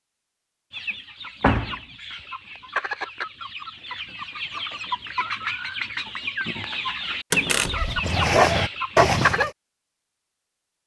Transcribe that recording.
(no speech)